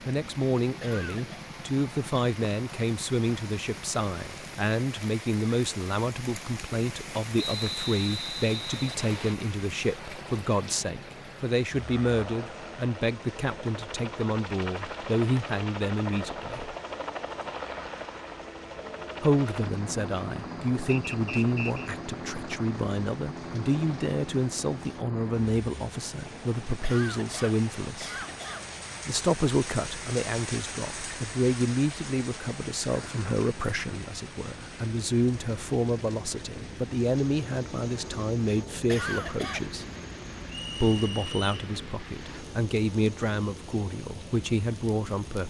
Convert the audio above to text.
The next morning early, 2 of the 5 men came swimming to the ship's side, and, making the most lamentable complaint of the other 3, begged to be taken into the ship, for God's sake, for they should be murdered, and begged the captain to take them on board, though he hanged them immediately. "Hold, villain," said I, "do you think to redeem one act of treachery by another? And do you dare to insult the honour of a naval officer with a proposal so infamous?" The stoppers were cut and the anchors dropped. The brig immediately recovered herself from her oppression, as it were, and resumed her former velocity, but the enemy had by this time made fearful approaches. Pulled the bottle out of his pocket, and gave me a dram of cordial, which he had brought on purpose.